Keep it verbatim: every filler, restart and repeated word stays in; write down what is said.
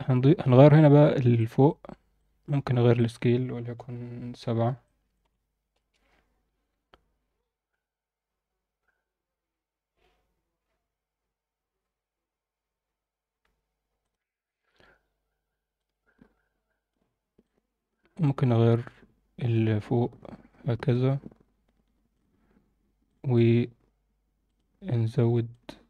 هنضي... هنغير هنا بقى اللي فوق، ممكن نغير السكيل وليكن سبعة. ممكن نغير اللي فوق هكذا ونزود